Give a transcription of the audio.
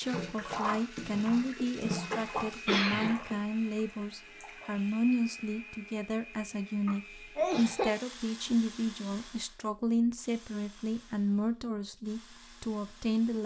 of light can only be extracted when mankind labors harmoniously together as a unit, instead of each individual struggling separately and murderously to obtain the